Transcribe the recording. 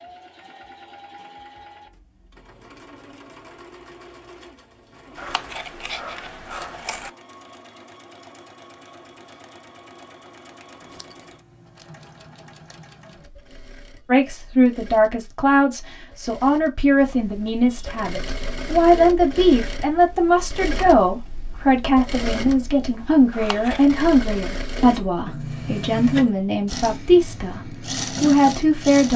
Breaks through the darkest clouds, so honor peereth in the meanest habit. "Why then the beef, and let the mustard go!" cried Katharine, who was getting hungrier and hungrier. Padua, a gentleman named Baptista, who had two fair